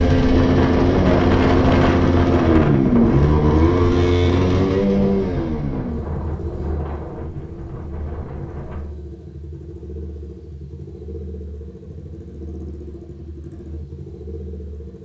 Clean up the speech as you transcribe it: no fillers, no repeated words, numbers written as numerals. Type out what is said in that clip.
(no speech)